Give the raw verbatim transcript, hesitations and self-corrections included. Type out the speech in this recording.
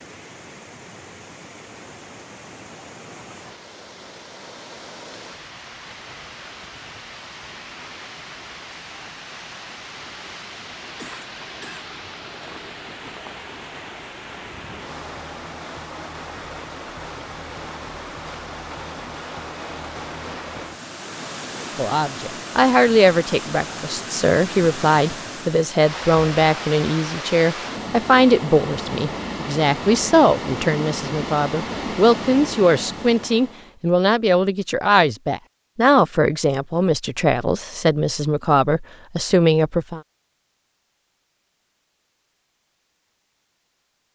Object. I hardly ever take breakfast, sir, he replied, with his head thrown back in an easy chair. I find it bores me. Exactly so, returned Missus Micawber. Wilkins, you are squinting and will not be able to get your eyes back. Now, for example, Mister Traddles, said Missus Micawber, assuming a profound